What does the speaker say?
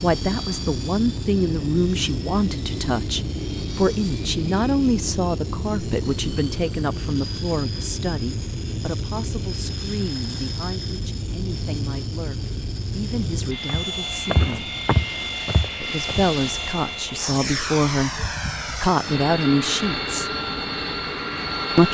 Why, that was the one thing in the room she wanted to touch, for in it she not only saw the carpet which had been taken up from the floor of the study, but a possible screen behind which anything might lurk, even his redoubtable secret. It was Bella's cot she saw before her, a cot without any sheets.